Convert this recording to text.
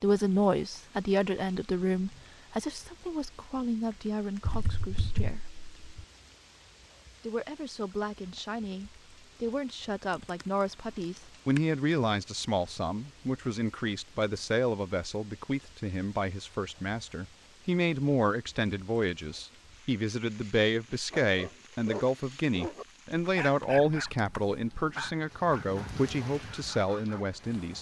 There was a noise at the other end of the room, as if something was crawling up the iron corkscrew stair. They were ever so black and shiny. They weren't shut up like Nora's puppies. When he had realized a small sum, which was increased by the sale of a vessel bequeathed to him by his first master, he made more extended voyages. He visited the Bay of Biscay and the Gulf of Guinea, and laid out all his capital in purchasing a cargo which he hoped to sell in the West Indies.